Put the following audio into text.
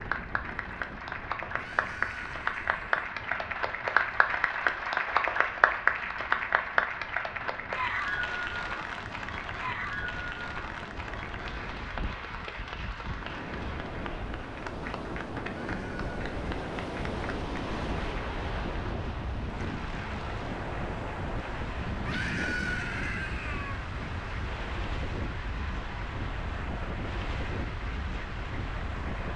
(no speech)